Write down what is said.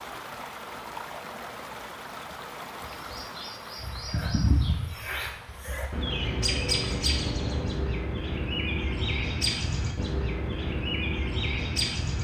(no speech)